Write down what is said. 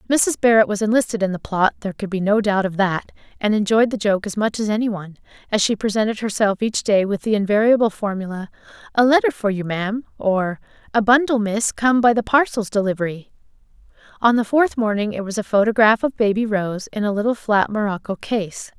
Mrs. Barrett was enlisted in the plot, there could be no doubt of that, and enjoyed the joke as much as anyone, as she presented herself each day with the invariable formula, "A letter for you, ma'am," or "A bundle, miss, come by the parcels delivery." On the 4th morning it was a photograph of baby Rose in a little flat morocco case.